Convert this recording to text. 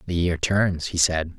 The year turns, he said.